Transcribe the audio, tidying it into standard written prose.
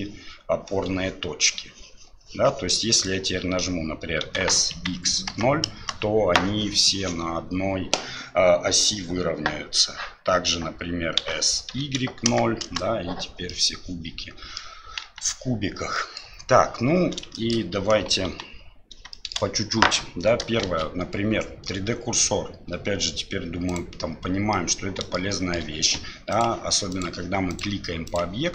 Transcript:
опорные точки. Да, то есть если я теперь нажму, например, SX0, то они все на одной оси выровняются. Также, например, SY0, да, и теперь все кубики в кубиках. Так, ну и давайте по чуть-чуть. Да, первое, например, 3D-курсор. Опять же, теперь, думаю, там понимаем, что это полезная вещь. Да, особенно, когда мы кликаем по объекту.